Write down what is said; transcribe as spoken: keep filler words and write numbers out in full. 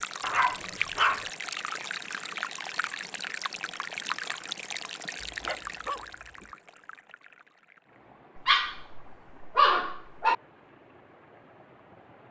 (no speech)